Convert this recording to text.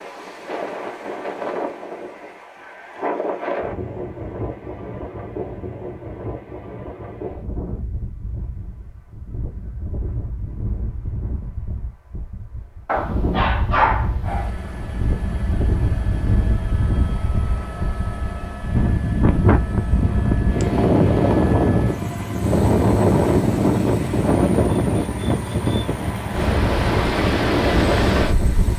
(no speech)